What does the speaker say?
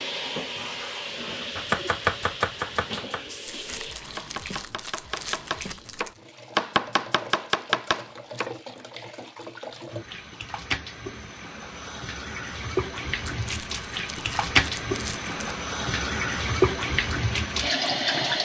(no speech)